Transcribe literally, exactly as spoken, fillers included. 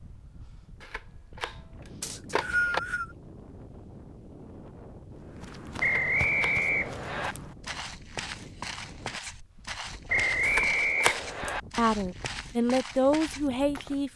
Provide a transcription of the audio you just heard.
And let those who hate thee